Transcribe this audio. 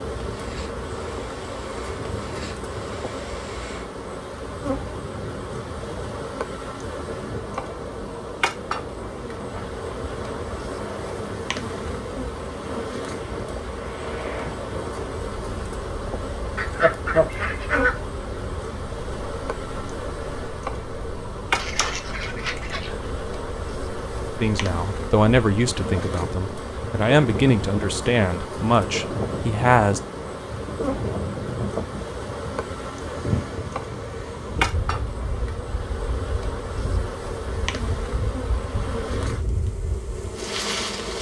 Things now, though I never used to think about them, and I am beginning to understand much. He has.